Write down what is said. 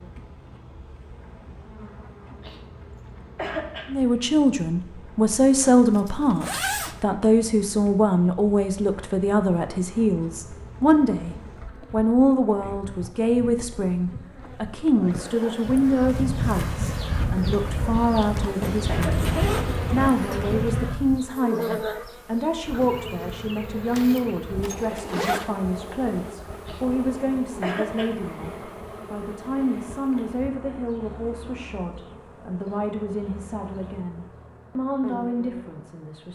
They were children, were so seldom apart that those who saw one always looked for the other at his heels. One day, when all the world was gay with spring, a king stood at a window of his palace and looked far out over his kingdom. Now her way was the king's highway, and as she walked there she met a young lord who was dressed in his finest clothes, for he was going to see his lady-love. By the time the sun was over the hill, the horse was shod, and the rider was in his saddle again. Command our indifference in this respect.